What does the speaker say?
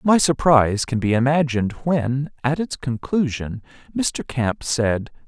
My surprise can be imagined when, at its conclusion, Mr. Camp said,